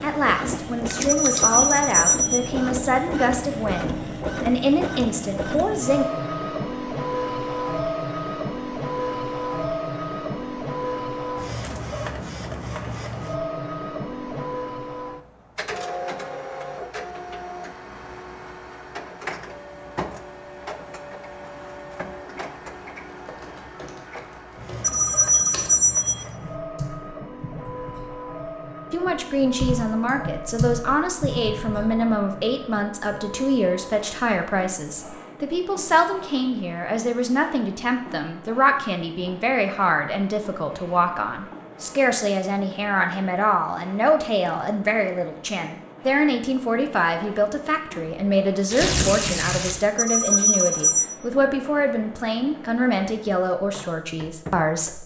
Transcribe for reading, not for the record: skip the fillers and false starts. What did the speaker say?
At last, when the string was all let out, there came a sudden gust of wind, and in an instant poor Zingle too much green cheese on the market, so those honestly aged from a minimum of 8 months up to 2 years fetched higher prices. The people seldom came here, as there was nothing to tempt them, the rock candy being very hard and difficult to walk on. Scarcely has any hair on him at all, and no tail, and very little chin. There in 1845 he built a factory and made a deserved fortune out of his decorative ingenuity, with what before had been plain, unromantic yellow or store cheese.